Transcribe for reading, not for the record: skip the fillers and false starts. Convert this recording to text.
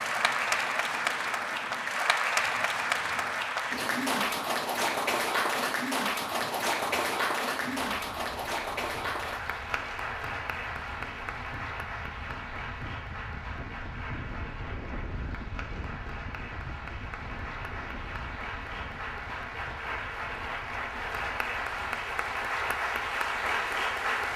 (no speech)